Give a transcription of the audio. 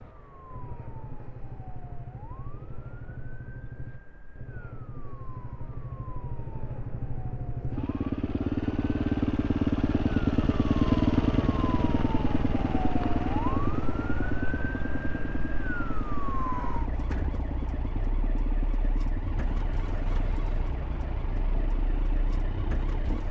(no speech)